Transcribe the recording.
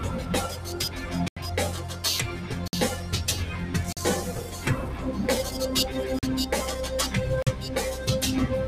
(no speech)